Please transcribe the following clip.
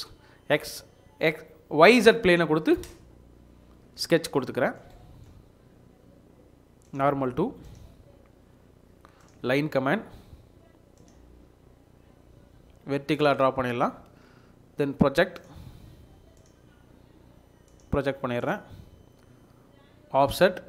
YZ பிளேனை கொடுத்து sketch கொடுத்துக்கிறேன். Normal to line command வெர்டிகலாக draw பண்ணிடலாம். தென் ப்ரொஜெக்ட் பண்ணிடுறேன். ஆஃப்செட்